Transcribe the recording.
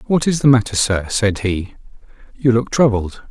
"What is the matter, sir?" said he. "You look troubled."